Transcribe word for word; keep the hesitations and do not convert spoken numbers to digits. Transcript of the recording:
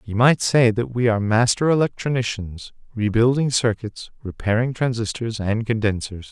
You might say that we are master electronicians, rebuilding circuits, repairing transistors and condensers.